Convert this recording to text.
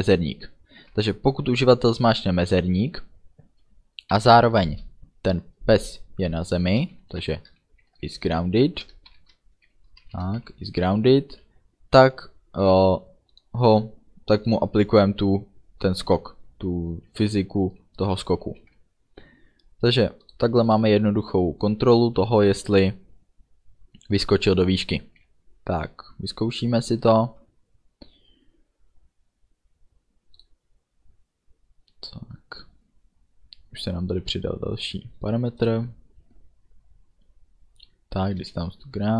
mezerník. Takže pokud uživatel zmáčkne mezerník a zároveň ten pes je na zemi, takže is grounded, tak mu aplikujeme ten skok, tu fyziku toho skoku. Takže takhle máme jednoduchou kontrolu toho, jestli vyskočil do výšky. Tak, vyzkoušíme si to. Tak. Už se nám tady přidal další parametr. Tak, distance to ground.